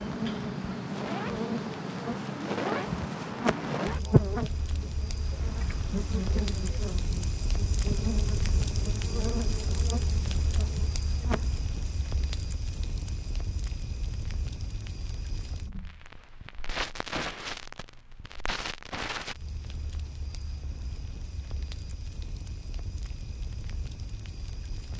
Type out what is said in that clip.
(no speech)